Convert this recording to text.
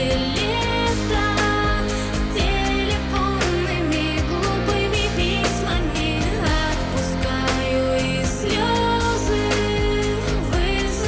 (no speech)